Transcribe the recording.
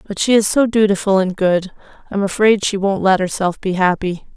But she is so dutiful and good, I'm afraid she won't let herself be happy.